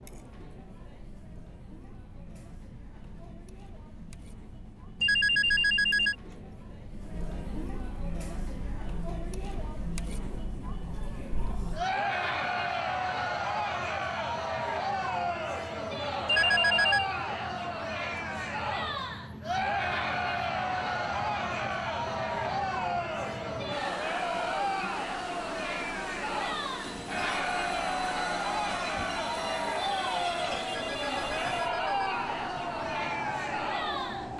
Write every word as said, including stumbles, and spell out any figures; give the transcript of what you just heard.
(no speech)